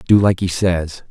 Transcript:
Do like he says.